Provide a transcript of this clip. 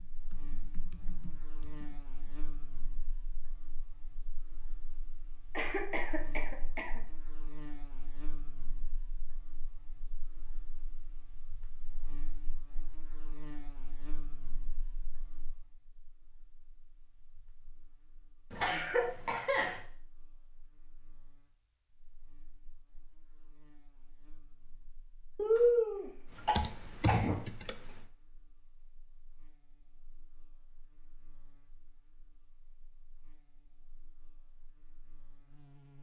(no speech)